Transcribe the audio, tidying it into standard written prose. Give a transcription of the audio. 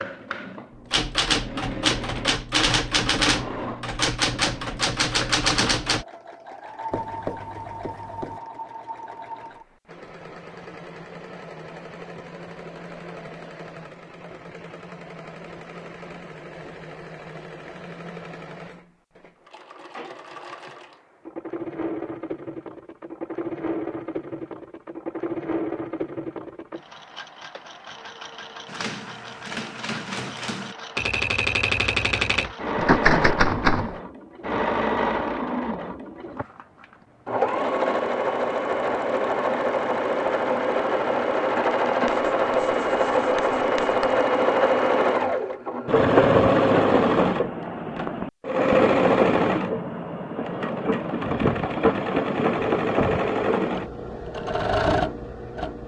(no speech)